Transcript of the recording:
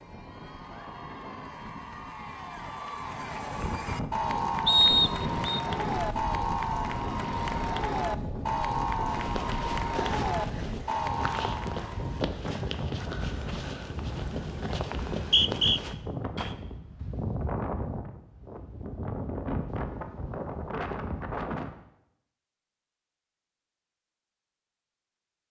(no speech)